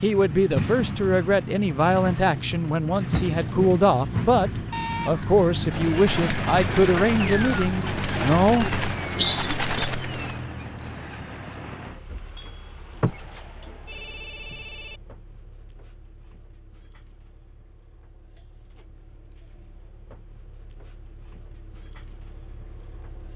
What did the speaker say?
He would be the first to regret any violent action when once he had cooled off, but, of course, if you wish it, I could arrange a meeting. No?